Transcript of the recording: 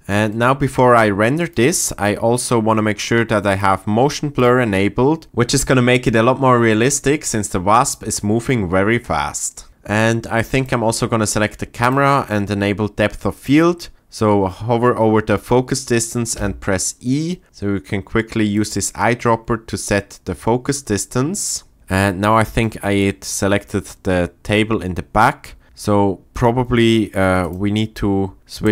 And now before I render this, I also want to make sure that I have motion blur enabled, which is going to make it a lot more realistic since the wasp is moving very fast. And I think I'm also going to select the camera and enable depth of field. So hover over the focus distance and press E. So we can quickly use this eyedropper to set the focus distance. And now I think I had selected the table in the back. So probably we need to switch